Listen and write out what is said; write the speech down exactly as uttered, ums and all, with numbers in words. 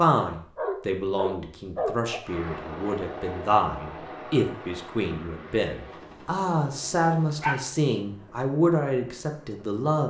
Fine, they belonged to King Thrushbeard and would have been thine, if his queen you had been. Ah, sad must I sing, I would I had accepted the love